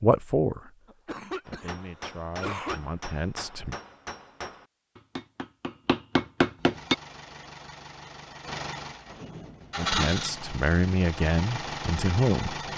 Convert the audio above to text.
What for? They may try a month hence to... marry me again, and to whom?